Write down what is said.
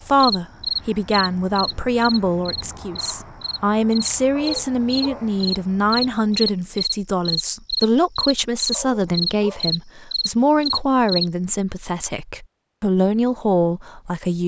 "Father," he began without preamble or excuse, "I am in serious and immediate need of $950. The look which Mr. Sutherland gave him was more inquiring than sympathetic. Colonial Hall, like a